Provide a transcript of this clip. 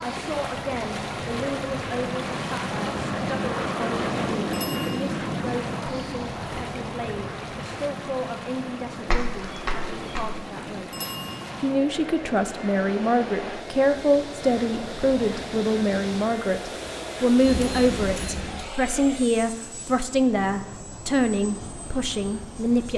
I saw again the window was over the shutter, a double exposed heavy, the mist rose pulsing every blade, a still floor of incandescent rubies that was part of that lake. He knew she could trust Mary Margaret. Careful, steady, prudent little Mary Margaret. We're moving over it, pressing here, thrusting there, turning, pushing, manipulating.